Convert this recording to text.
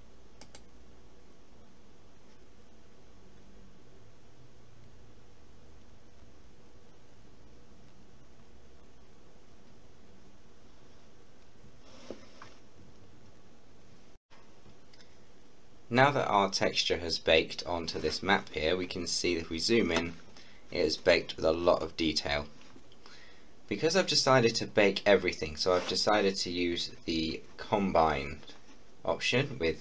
Now that our texture has baked onto this map here, we can see that if we zoom in, it is baked with a lot of detail. Because I've decided to bake everything, so I've decided to use the combined option with